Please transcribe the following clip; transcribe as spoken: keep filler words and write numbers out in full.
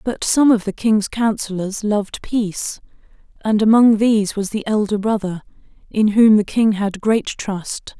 But some of the king's counsellors loved peace, and among these was the elder brother, in whom the king had great trust.